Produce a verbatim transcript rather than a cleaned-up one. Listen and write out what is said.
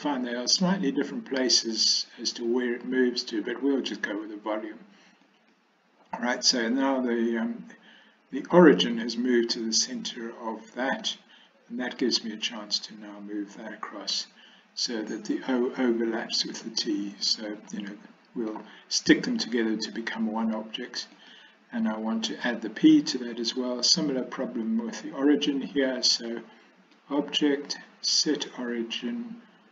Fine, they are slightly different places as to where it moves to, but we'll just go with the volume. Alright, so now the, um, the origin has moved to the center of that, and that gives me a chance to now move that across so that the O overlaps with the T. So, you know, we'll stick them together to become one object. And I want to add the P to that as well. Similar problem with the origin here. So object set origin